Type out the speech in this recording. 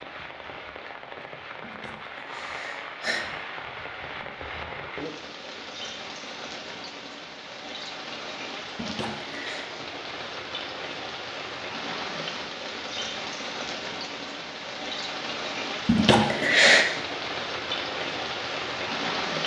(no speech)